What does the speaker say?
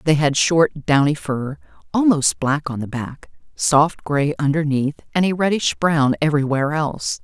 They had short, downy fur, almost black on the back, soft gray underneath, and a reddish brown everywhere else.